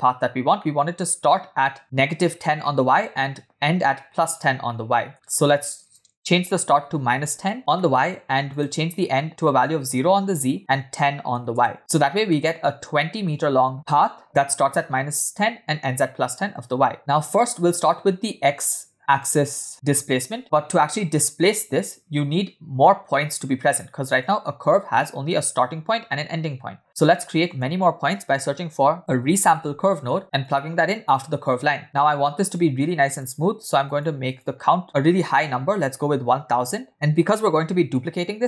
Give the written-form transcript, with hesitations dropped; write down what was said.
path that we want. We want it to start at -10 on the y and end at +10 on the y. So let's change the start to -10 on the y, and we'll change the end to a value of 0 on the z and 10 on the y. So that way we get a 20-meter long path that starts at -10 and ends at +10 of the y. Now first we'll start with the x-axis displacement, but to actually displace this, you need more points to be present, because right now a curve has only a starting point and an ending point. So let's create many more points by searching for a resample curve node and plugging that in after the curve line. Now I want this to be really nice and smooth, so I'm going to make the count a really high number. Let's go with 1000. And because we're going to be duplicating this,